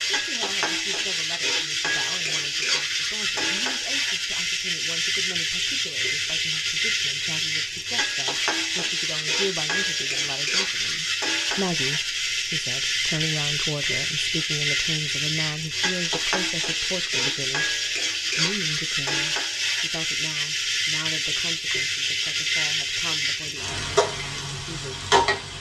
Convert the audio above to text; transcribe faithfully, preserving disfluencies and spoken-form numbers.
Speaking of discover letters from Mister Bell and one into Ask Society, he was anxious to ascertain at once a good many particulars respecting his position and chances of success there, which he could only do by interviewing the latter gentleman. Maggie, he said, turning round toward her and speaking in the tones of a man who feels the process of torture beginning, you mean to kill me. He felt it now, now that the consequences of such a fall had come before the eyes of the